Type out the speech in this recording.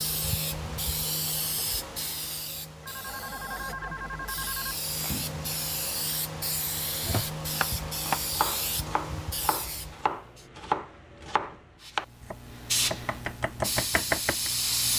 (no speech)